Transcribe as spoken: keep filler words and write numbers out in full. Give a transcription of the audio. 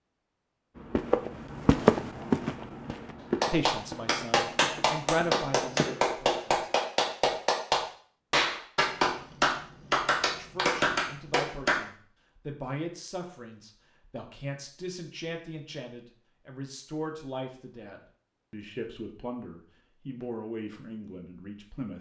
Patience, my son, and gratify these virtue into thy person, that by its sufferings thou canst disenchant the enchanted and restore to life the dead. His ships with plunder he bore away for England and reached Plymouth